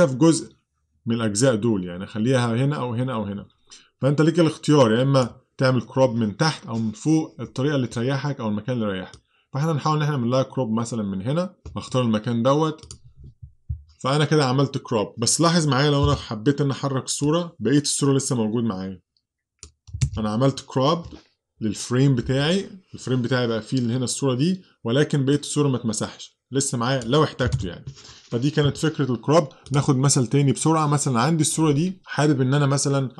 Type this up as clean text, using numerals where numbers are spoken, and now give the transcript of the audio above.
في جزء من الاجزاء دول، يعني خليها هنا او هنا او هنا. فانت ليك الاختيار يا اما تعمل كروب من تحت او من فوق، الطريقه اللي تريحك او المكان اللي يريحك. فاحنا نحاول ان احنا نعمل لها كروب مثلا من هنا، اختار المكان دوت. فانا كده عملت كروب. بس لاحظ معايا لو انا حبيت ان احرك الصوره، بقيه الصوره لسه موجود معايا. انا عملت كروب للفريم بتاعي، الفريم بتاعي بقى فيه هنا الصوره دي، ولكن بقيه الصوره ما اتمسحش، لسه معايا لو احتاجته يعني. فدي كانت فكره الكروب. ناخد مثل تاني بسرعه. مثلا عندي الصوره دي، حابب ان انا مثلا